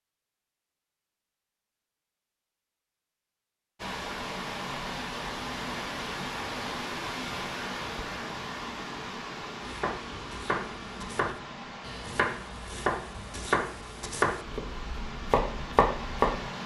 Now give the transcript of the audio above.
(no speech)